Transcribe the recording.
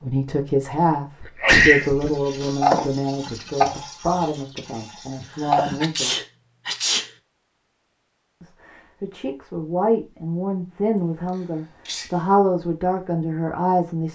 When he took his half, here's a little old woman with her nails as short as the bottom of the bunk and her long wrinkles. Her cheeks were white and worn thin with hunger. The hollows were dark under her eyes, and they